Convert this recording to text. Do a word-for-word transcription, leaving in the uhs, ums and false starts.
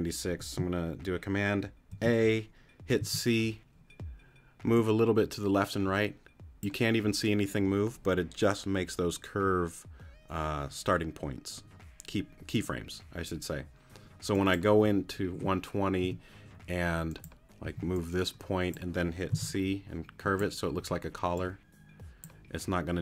ninety-six. I'm going to do a Command A, hit C, move a little bit to the left and right. You can't even see anything move, but it just makes those curve uh, starting points, key keyframes, I should say. So when I go into one twenty and like move this point and then hit C and curve it so it looks like a collar, it's not going to